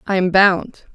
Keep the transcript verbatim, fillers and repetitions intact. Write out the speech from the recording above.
I am bound.